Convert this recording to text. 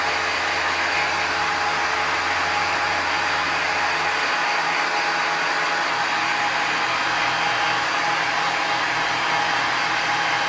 (no speech)